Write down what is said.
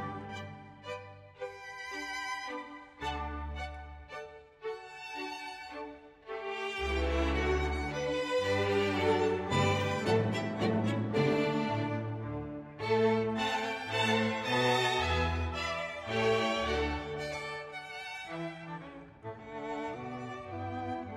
(no speech)